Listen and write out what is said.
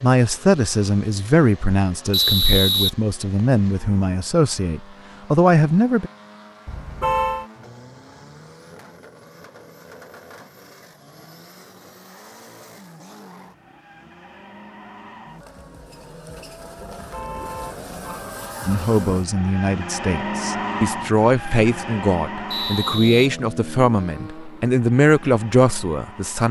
My aestheticism is very pronounced as compared with most of the men with whom I associate, although I have never been... hobos in the United States. Destroy faith in God, in the creation of the firmament, and in the miracle of Joshua, the son